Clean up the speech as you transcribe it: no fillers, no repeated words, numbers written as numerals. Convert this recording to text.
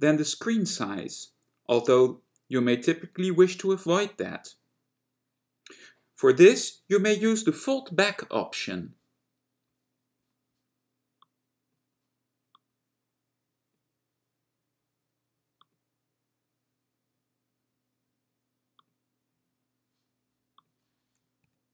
than the screen size, although you may typically wish to avoid that. For this, you may use the Fold Back option.